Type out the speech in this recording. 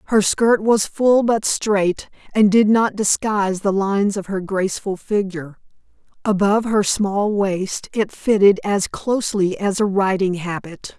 Her skirt was full but straight and did not disguise the lines of her graceful figure. Above her small waist, it fitted as closely as a riding habit.